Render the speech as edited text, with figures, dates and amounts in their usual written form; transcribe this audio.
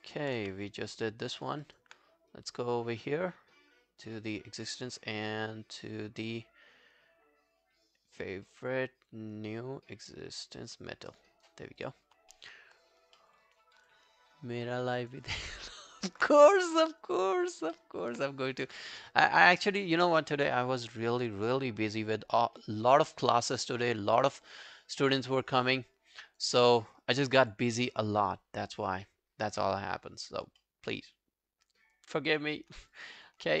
Okay, we just did this one. Let's go over here to the existence and to the favorite new existence metal. There we go. Mera life with of course I'm going to. I actually, you know what, today I was really busy with a lot of classes today. A lot of students were coming, so I just got busy a lot. That's why. That's all that happens. So please forgive me. Okay.